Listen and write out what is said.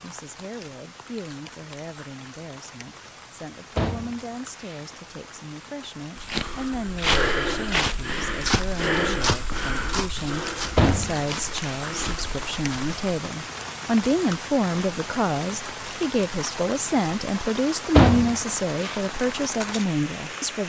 Mrs. Harewood, feeling for her evident embarrassment, sent the poor woman downstairs to take some refreshment, and then laid out the shilling-piece as her own share of the contribution, besides Charles's subscription, on the table. On being informed of the cause, he gave his full assent, and produced the money necessary for the purchase of the manger.